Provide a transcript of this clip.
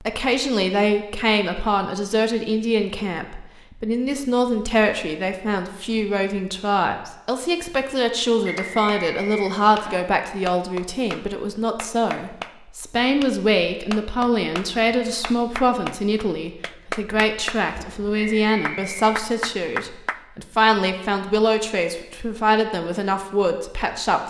Occasionally they came upon a deserted Indian camp, but in this Northern Territory they found few roving tribes. Elsie expected her children to find it a little hard to go back to the old routine, but it was not so. Spain was weak, and Napoleon traded a small province in Italy for the great tract of Louisiana for a substitute, and finally found willow trees which provided them with enough wood to patch up